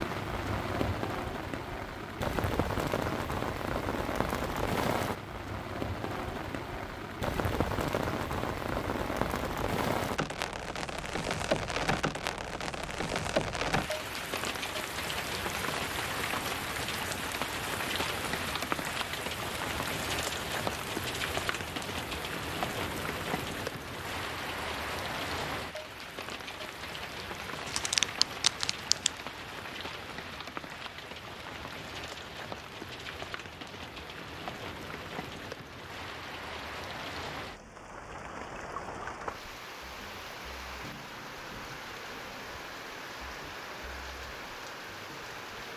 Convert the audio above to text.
(no speech)